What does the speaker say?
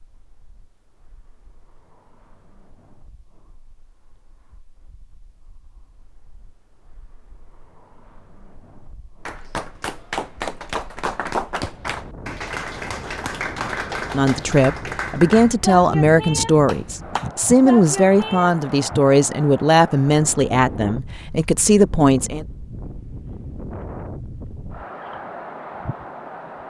On the trip, I began to tell American stories. Simon was very fond of these stories and would laugh immensely at them and could see the points.